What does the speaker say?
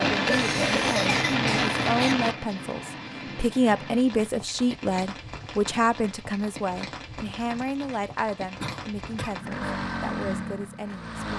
his own lead pencils, picking up any bits of sheet lead which happened to come his way, and hammering the lead out of them and making pencils that were as good as any.